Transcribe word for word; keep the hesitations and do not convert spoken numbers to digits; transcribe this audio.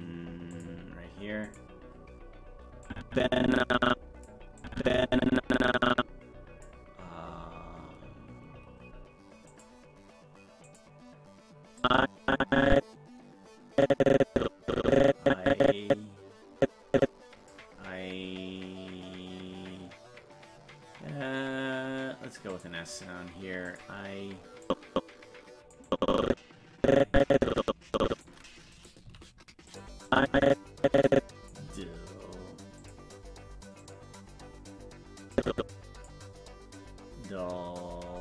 right here. Then, uh, then, uh, um, I, Uh, let's go with an S sound here. I. I do. Do.